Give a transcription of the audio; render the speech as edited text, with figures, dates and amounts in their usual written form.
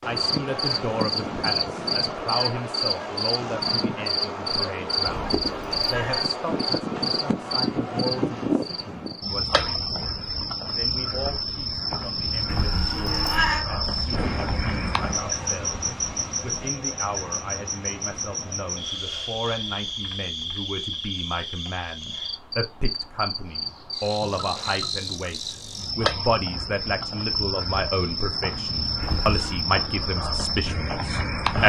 I stood at the door of the palace as Plow himself rolled up to the edge of the parade ground. They had stopped us just outside the walls of the city, was the report. Then we all feasted on the emerald sword, and soon appeased by ourselves. Within the hour I had made myself known to the 94 men who were to be my command. A picked company, all of a height and weight, with bodies that lacked little of my own perfection. Policy might give them suspicions.